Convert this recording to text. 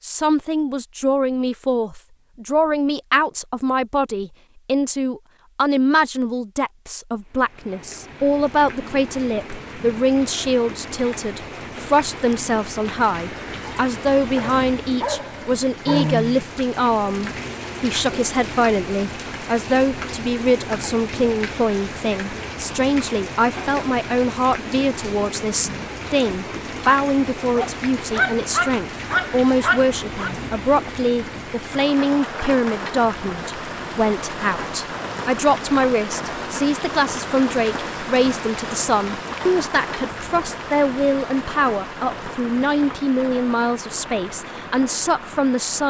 Something was drawing me forth, drawing me out of my body into unimaginable depths of blackness. All about the crater lip, the ringed shields tilted, thrust themselves on high, as though behind each was an eager lifting arm. He shook his head violently, as though to be rid of some clinging, cloying thing. Strangely, I felt my own heart veer towards this thing, bowing before its beauty and its strength, almost worshipping. Abruptly, the flaming pyramid darkened, went out. I dropped my wrist, seized the glasses from Drake, raised them to the sun. Who was that could thrust their will and power up through 90 million miles of space and suck from the sun